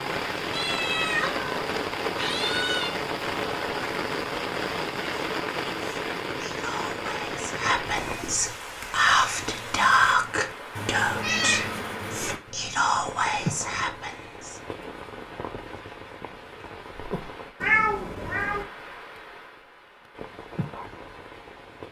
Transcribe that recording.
(no speech)